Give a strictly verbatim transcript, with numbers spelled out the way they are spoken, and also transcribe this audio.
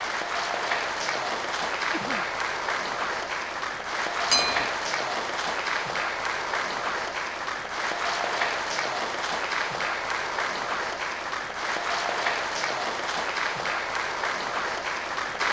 (no speech)